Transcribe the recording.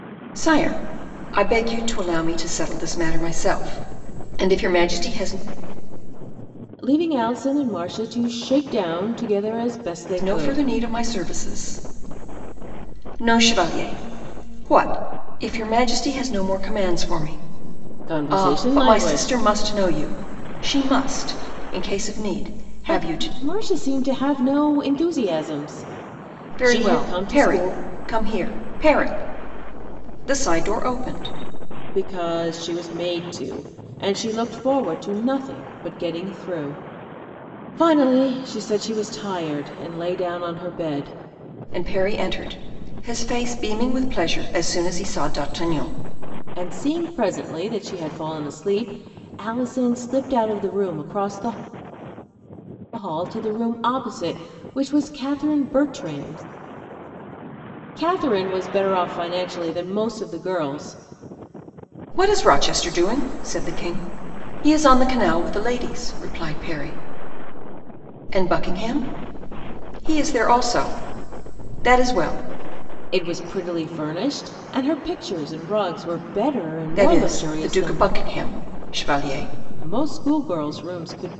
Sire, I beg you to allow me to settle this matter myself, and if your majesty has... Leaving Alison and Marcia to shake down together as best they could. No further need of my services. No, Chevalier. What, if your majesty has no more commands for me? Conversation but my sister must know you. She must, in case of need, have you to... Marcia seemed to have no enthusiasms. Very well. Harry, come here. Harry! The side door opened. Because she was made to, and she looked forward to nothing but getting through. Finally, she said she was tired and lay down on her bed. And Perry entered, his face beaming with pleasure as soon as he saw D'Artagnan. And seeing presently that she had fallen asleep, Alison slipped out of the room across the hall to the room opposite, which was Catherine Bertram's. Catherine was better off financially than most of the girls. "What is Rochester doing?" said the king. "He is on the canal with the ladies," replied Perry. "And Buckingham?" "He is there also." "That is well." It was prettily furnished, and her pictures and rugs were better and more luxurious. That is, the Duke of Buckingham, Chevalier. Most schoolgirls' rooms could